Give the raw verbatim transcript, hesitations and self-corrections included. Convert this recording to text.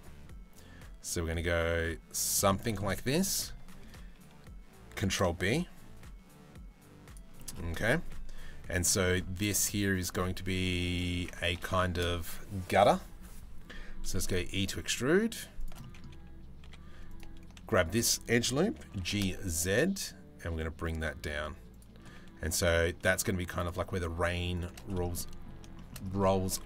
So we're going to go something like this. Control B. Okay. And so this here is going to be a kind of gutter. So let's go E to extrude. Grab this edge loop, G Z, and we're going to bring that down. And so that's going to be kind of like where the rain rolls rolls